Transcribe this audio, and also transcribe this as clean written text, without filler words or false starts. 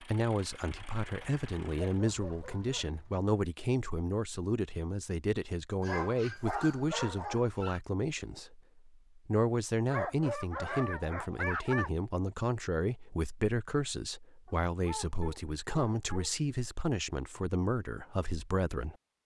And now was Antipater evidently in a miserable condition, while nobody came to him nor saluted him as they did at his going away with good wishes of joyful acclamations. Nor was there now anything to hinder them from entertaining him, on the contrary, with bitter curses, while they supposed he was come to receive his punishment for the murder of his brethren.